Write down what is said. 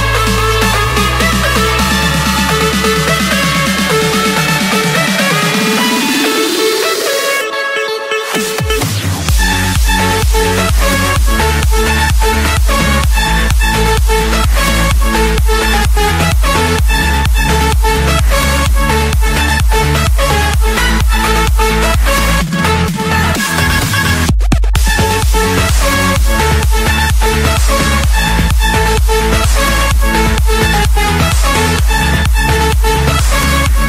(no speech)